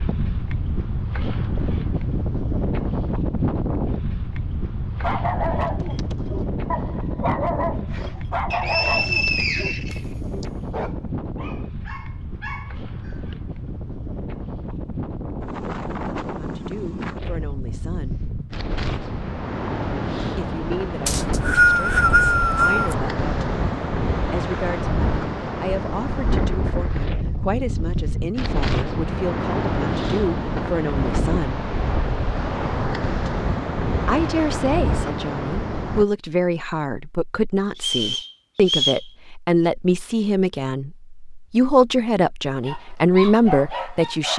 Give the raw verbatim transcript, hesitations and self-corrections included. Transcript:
To do for an only son. If you mean that I want to restrictions, I know that well. As regards money, I have offered to do for him quite as much as any father would feel called upon to do for an only son. I dare say, said Johnny, who looked very hard but could not see. Think of it, and let me see him again. You hold your head up, Johnny, and remember that you